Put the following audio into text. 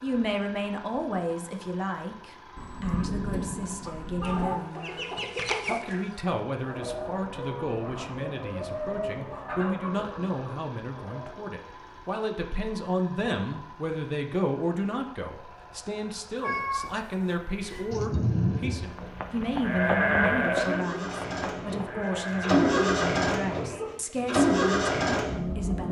You may remain always if you like. And the good sister gave a loan. How can we tell whether it is far to the goal which humanity is approaching when we do not know how men are going toward it? While it depends on them whether they go or do not go, stand still, slacken their pace, or hasten. He may even have remembered if she likes, but of course she has no occasion to dress. Scarcely Isabella